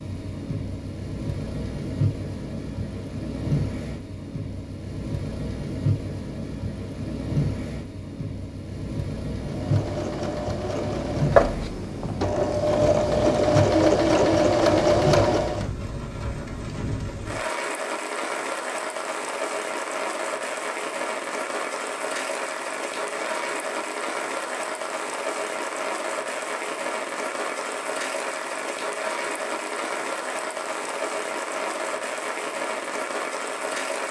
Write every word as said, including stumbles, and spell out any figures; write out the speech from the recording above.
(no speech)